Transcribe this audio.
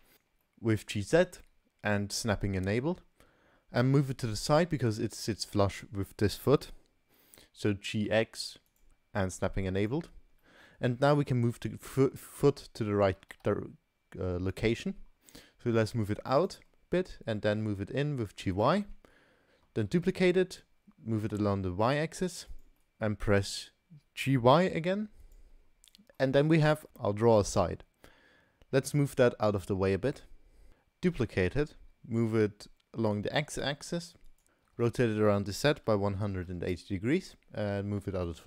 with GZ and snapping enabled, and move it to the side because it sits flush with this foot. So GX and snapping enabled. And now we can move the foot to the right location. So let's move it out a bit and then move it in with GY. Then duplicate it, move it along the Y-axis and press GY again. And then we have our draw aside. Let's move that out of the way a bit. Duplicate it, move it along the X-axis, rotate it around the Z by 180 degrees and move it out of